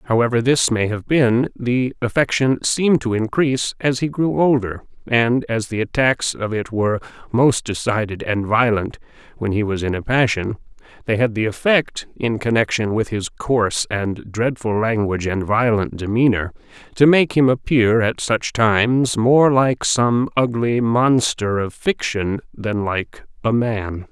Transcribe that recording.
However this may have been, the affection seemed to increase as he grew older, and as the attacks of it were most decided and violent when he was in a passion, they had the effect, in connection with his coarse and dreadful language and violent demeanor, to make him appear at such times more like some ugly monster of fiction than like a man.